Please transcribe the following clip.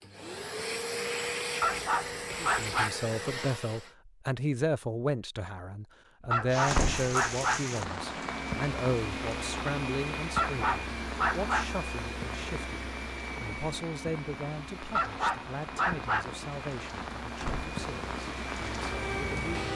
himself at Bethel, and he therefore went to Haran, and there showed what he was. And oh, what scrambling and scraping, what shuffling and shifting! The apostles then began to publish the glad tidings of salvation to the chief of sinners.